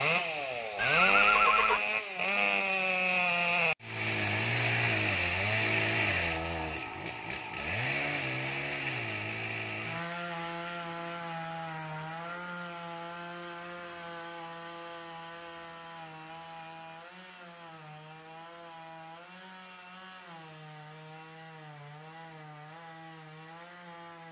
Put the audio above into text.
(no speech)